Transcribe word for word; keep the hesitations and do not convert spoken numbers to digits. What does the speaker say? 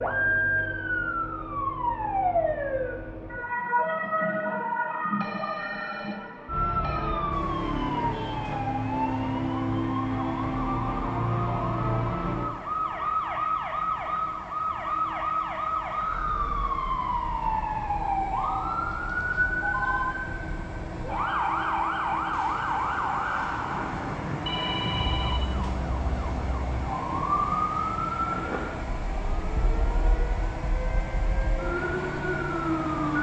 (no speech)